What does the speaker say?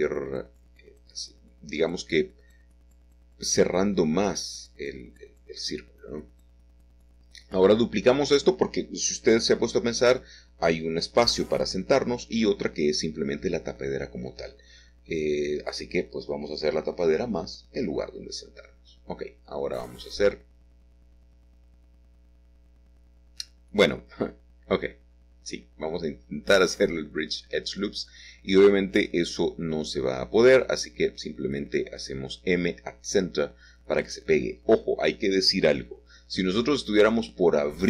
digamos que cerrando más el círculo, ¿no? Ahora duplicamos esto porque si usted se ha puesto a pensar, hay un espacio para sentarnos y otra que es simplemente la tapadera como tal. Así que pues vamos a hacer la tapadera más el lugar donde sentarnos. Ok, ahora vamos a hacer... Bueno, ok, sí, vamos a intentar hacer el Bridge Edge Loops y obviamente eso no se va a poder, así que simplemente hacemos M at Center para que se pegue. Ojo, hay que decir algo. Si nosotros estuviéramos por abrir